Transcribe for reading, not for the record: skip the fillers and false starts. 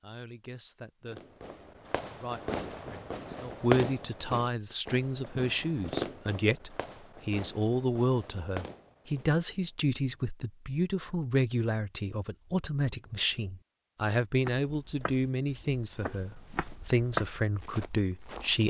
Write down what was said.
I only guess that the right prince is not worthy to tie the strings of her shoes, and yet he is all the world to her. He does his duties with the beautiful regularity of an automatic machine. I have been able to do many things for her, things a friend could do. She